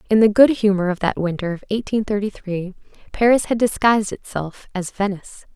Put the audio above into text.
In the good humor of that winter of 1833, Paris had disguised itself as Venice.